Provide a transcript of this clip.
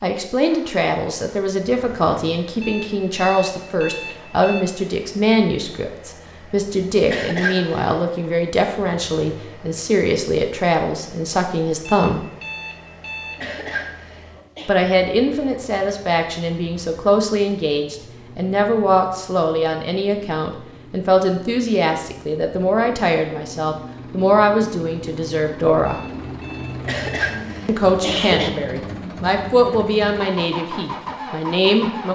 I explained to Traddles that there was a difficulty in keeping King Charles I out of Mr. Dick's manuscripts. Mr. Dick, in the meanwhile, looking very deferentially and seriously at Traddles and sucking his thumb. But I had infinite satisfaction in being so closely engaged, and never walked slowly on any account, and felt enthusiastically that the more I tired myself, the more I was doing to deserve Dora. Coach Canterbury. My foot will be on my native heath. My name,